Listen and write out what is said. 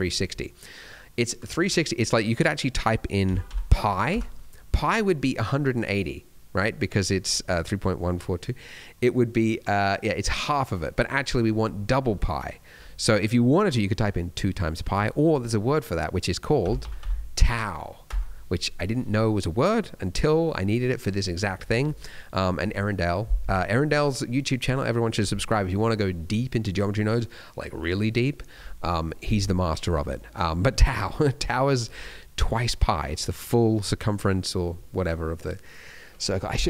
360. It's 360. It's like you could actually type in pi. Pi would be 180, right? Because it's 3.142. It would be, yeah, it's half of it. But actually, we want double pi. So if you wanted to, you could type in 2 times pi, or there's a word for that, which is called tau, which I didn't know was a word until I needed it for this exact thing. And Erindale, Erindale's YouTube channel, everyone should subscribe. If you want to go deep into geometry nodes, like really deep, he's the master of it. But tau is twice pi. It's the full circumference or whatever of the circle.